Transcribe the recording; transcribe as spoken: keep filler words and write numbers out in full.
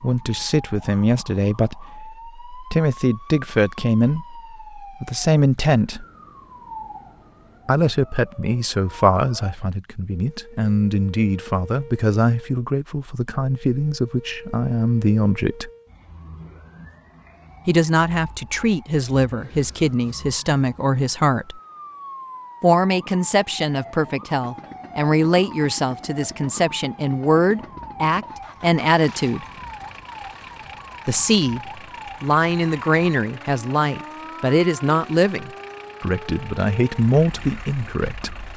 want to sit with him yesterday, but Timothy Digford came in with the same intent. I let her pet me so far as I find it convenient, and indeed, Father, because I feel grateful for the kind feelings of which I am the object. He does not have to treat his liver, his kidneys, his stomach, or his heart. Form a conception of perfect health and relate yourself to this conception in word, act, and attitude. The seed, lying in the granary, has life, but it is not living. Corrected, but I hate more to be incorrect.